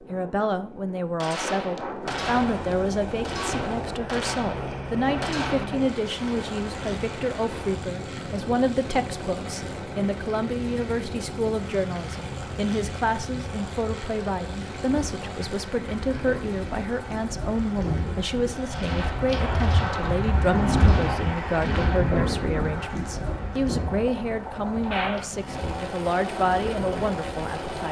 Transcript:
Arabella, when they were all settled, found that there was a vacant seat next to herself. The 1915 edition was used by Victor Opfriber as one of the textbooks in the Columbia University School of Journalism. In his classes in photoplay writing, the message was whispered into her ear by her aunt's own woman as she was listening with great attention to Lady Drummond's troubles in regard to her nursery arrangements. He was a gray-haired, comely man of 60 with a large body and a wonderful appetite.